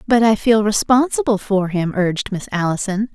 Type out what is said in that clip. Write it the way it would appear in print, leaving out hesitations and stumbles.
"But I feel responsible for him," urged Miss Allison.